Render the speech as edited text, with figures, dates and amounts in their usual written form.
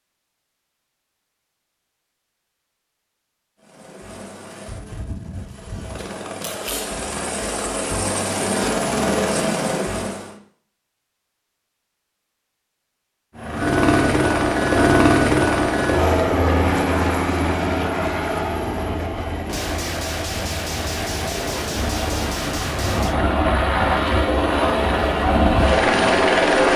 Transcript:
(no speech)